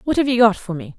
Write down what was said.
What have you got for me?